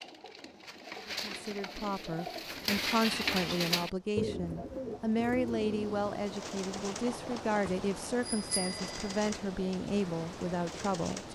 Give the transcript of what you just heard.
Considered proper, and consequently an obligation. A married lady, well educated, will disregard it if circumstances prevent her being able, without trouble,